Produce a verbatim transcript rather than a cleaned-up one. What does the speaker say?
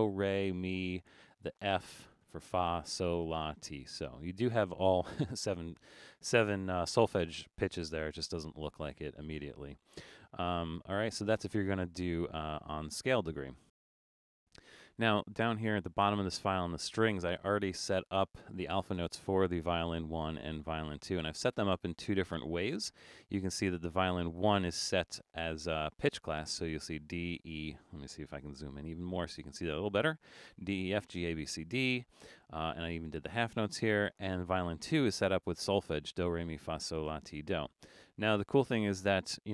re, mi, the F for fa, so, la, ti. So you do have all seven, seven uh, solfege pitches there. It just doesn't look like it immediately. Um, all right, so that's if you're going to do uh, on scale degree. Now, down here at the bottom of this file in the strings, I already set up the alpha notes for the violin one and violin two, and I've set them up in two different ways. You can see that the violin one is set as a pitch class, so you'll see D, E. Let me see if I can zoom in even more so you can see that a little better. D, E, F, G, A, B, C, D, uh, and I even did the half notes here, and violin two is set up with solfege, do, re, mi, fa, sol, la, ti, do. Now, the cool thing is that, you